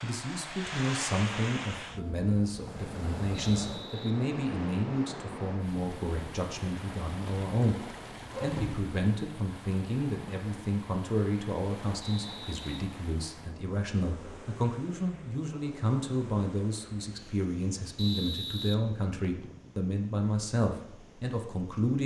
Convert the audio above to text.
It is useful to know something of the manners of different nations that we may be enabled to form a more correct judgment regarding our own, and be prevented from thinking that everything contrary to our customs is ridiculous and irrational, a conclusion usually come to by those whose experience has been limited to their own country, the men by myself, and of concluding